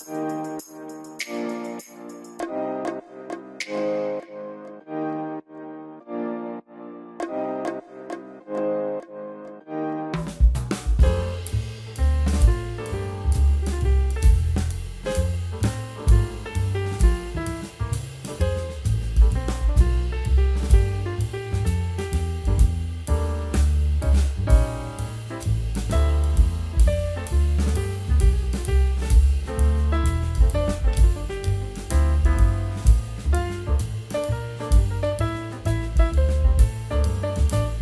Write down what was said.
(no speech)